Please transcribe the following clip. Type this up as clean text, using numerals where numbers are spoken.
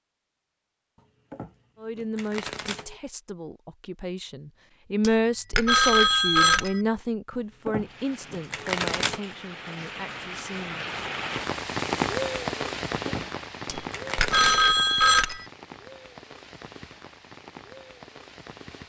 Employed in the most detestable occupation, immersed in a solitude where nothing could for an instant call my attention from the actual scene.